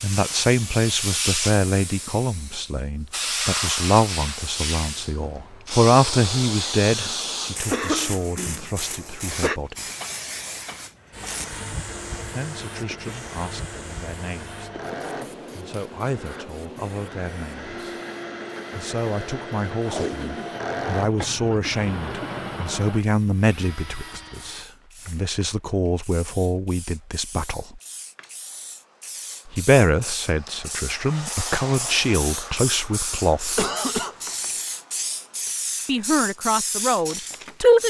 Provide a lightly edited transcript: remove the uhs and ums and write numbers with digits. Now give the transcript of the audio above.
In that same place was the fair Lady Colombe slain, that was love unto Sir Lanceor. For after he was dead, he took the sword and thrust it through her body. Then Sir Tristram asked them their names, and so either told other their names. And so I took my horse at them, and I was sore ashamed, and so began the medley betwixt us, and this is the cause wherefore we did this battle. He beareth, said Sir Tristram, a coloured shield close with cloth. He heard across the road, "'Tis